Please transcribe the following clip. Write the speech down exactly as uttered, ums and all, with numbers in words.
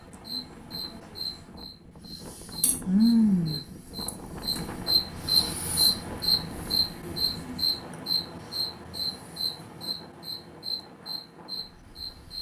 Mmm.